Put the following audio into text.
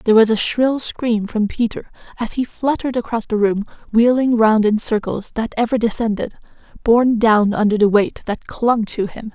There was a shrill scream from Peter as he fluttered across the room, wheeling round in circles that ever descended, borne down under the weight that clung to him.